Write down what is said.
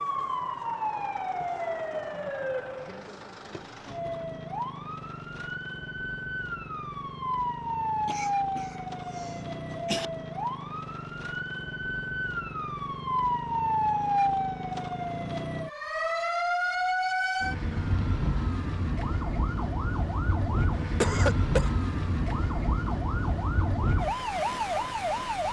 (no speech)